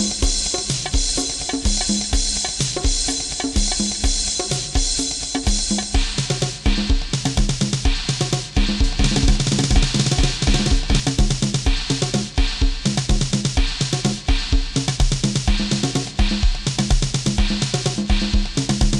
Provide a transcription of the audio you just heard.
(no speech)